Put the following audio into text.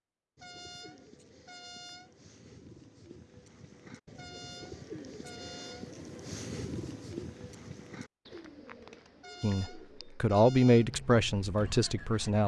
Could all be made expressions of artistic personality.